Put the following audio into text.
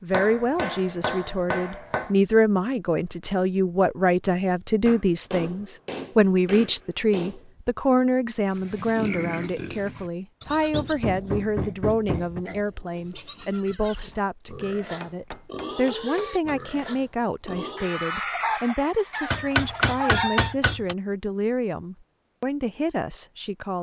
"Very well," Jesus retorted. "Neither am I going to tell you what right I have to do these things." When we reached the tree, the coroner examined the ground around it carefully. High overhead, we heard the droning of an airplane, and we both stopped to gaze at it. "There's one thing I can't make out," I stated, "and that is the strange cry of my sister in her delirium. 'Going to hit us,' she called